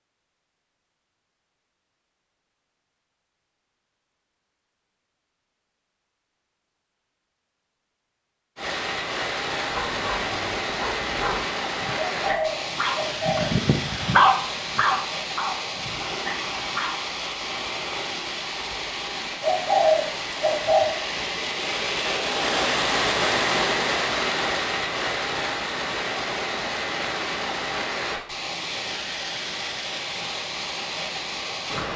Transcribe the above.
(no speech)